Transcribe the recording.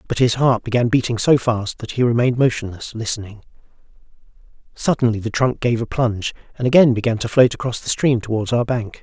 but his heart began beating so fast that he remained motionless, listening. Suddenly the trunk gave a plunge, and again began to float across the stream towards our bank.